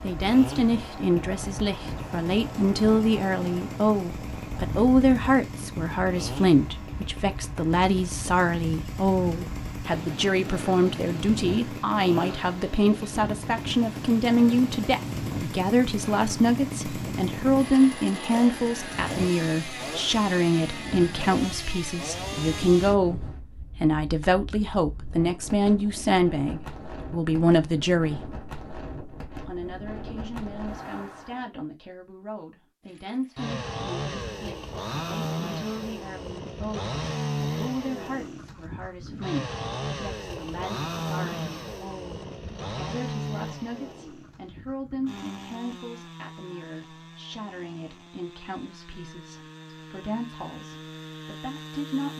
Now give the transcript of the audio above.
They danced in it in dresses lit, fra late until the early, oh, but oh, their hearts were hard as flint, which vexed the laddies sorely, oh. Had the jury performed their duty, I might have the painful satisfaction of condemning you to death. He gathered his last nuggets and hurled them in handfuls at the mirror, shattering it in countless pieces. You can go, and I devoutly hope the next man you sandbag will be one of the jury. On another occasion, a man was found stabbed on the Caribou Road. They danced in it until the early, oh, their hearts were hard as flint, vexed the lad's sorry, oh, gathered his last nuggets and hurled them in handfuls at the mirror, shattering it in countless pieces. For dance halls, but that did not